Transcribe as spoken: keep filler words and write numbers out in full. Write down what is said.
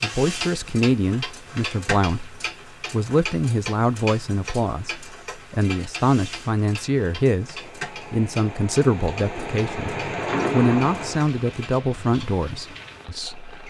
The boisterous Canadian, Mister Blount, was lifting his loud voice in applause, and the astonished financier his, in some considerable deprecation, when a knock sounded at the double front doors.